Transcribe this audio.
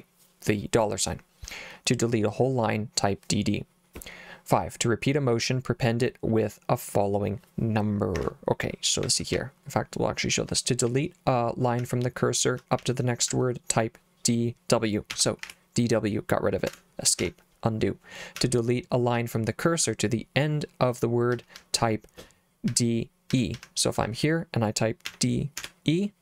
the $. To delete a whole line, type DD. 5. To repeat a motion, prepend it with a following number. Okay, so let's see here. In fact, we'll actually show this. To delete a line from the cursor up to the next word, type DW. So DW, got rid of it. Escape, undo. To delete a line from the cursor to the end of the word, type DE. So if I'm here and I type DE,